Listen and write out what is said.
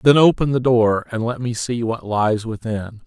Then open the door and let me see what lies within.